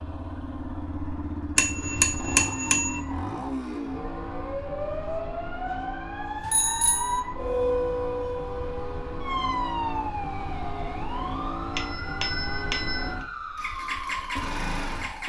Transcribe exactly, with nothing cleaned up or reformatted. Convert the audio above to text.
(no speech)